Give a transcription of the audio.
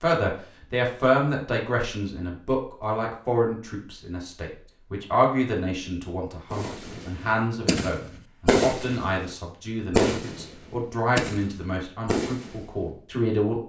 Further, they affirm that digressions in a book are like foreign troops in a state, which argue the nation to want a heart and hands of its own, and often either subdue the natives or drive them into the most unfruitful course. Reader will